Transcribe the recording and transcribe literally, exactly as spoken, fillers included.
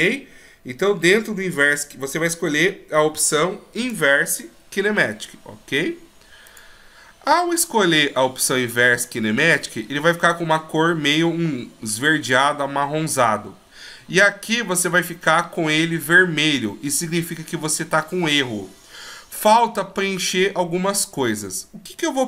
Ok? Então, dentro do inverse, você vai escolher a opção Inverse Kinematic, ok? Ao escolher a opção Inverse Kinematic, ele vai ficar com uma cor meio um esverdeado, amarronzado. E aqui você vai ficar com ele vermelho, e significa que você está com erro. Falta preencher algumas coisas. O que que eu vou